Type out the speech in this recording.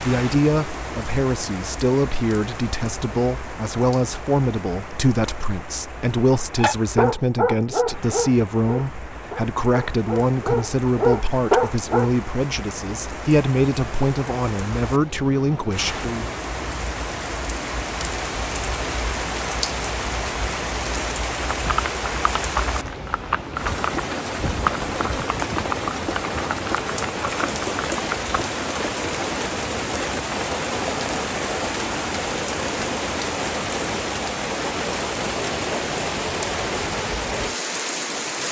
The idea of heresy still appeared detestable as well as formidable to that prince, and whilst his resentment against the See of Rome had corrected one considerable part of his early prejudices, he had made it a point of honor never to relinquish